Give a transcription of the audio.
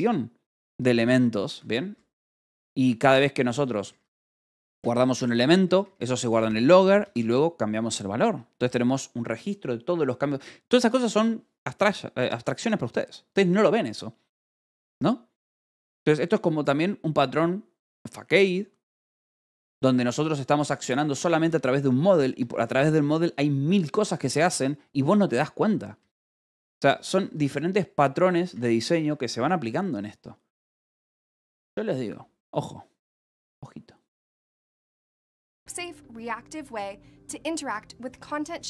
de elementos, ¿bien? Y cada vez que nosotros guardamos un elemento, eso se guarda en el logger y luego cambiamos el valor. Entonces tenemos un registro de todos los cambios. Todas esas cosas son abstracciones para ustedes. Ustedes no lo ven eso, ¿no? Entonces esto es como también un patrón facade, donde nosotros estamos accionando solamente a través de un model y a través del model hay 1000 cosas que se hacen y vos no te das cuenta. O sea, son diferentes patrones de diseño que se van aplicando en esto. Yo les digo, ojo, ojito. Safe, reactive way to interact with content